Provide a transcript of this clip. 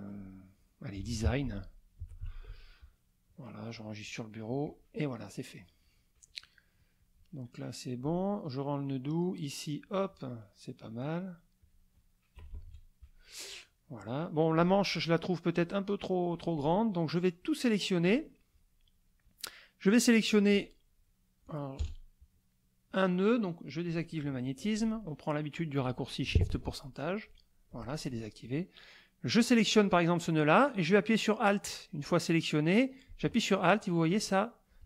allez, design. Voilà, j'enregistre sur le bureau et voilà, c'est fait. Donc là c'est bon, je rends le nœud doux, ici hop, c'est pas mal. Voilà, bon la manche je la trouve peut-être un peu trop grande, donc je vais tout sélectionner. Je vais sélectionner un nœud, donc je désactive le magnétisme, on prend l'habitude du raccourci Shift pourcentage, voilà c'est désactivé. Je sélectionne par exemple ce nœud là, et je vais appuyer sur Alt, une fois sélectionné, j'appuie sur Alt et vous voyez ça